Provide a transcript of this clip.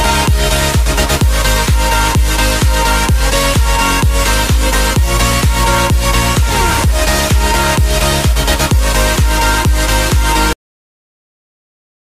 (no speech)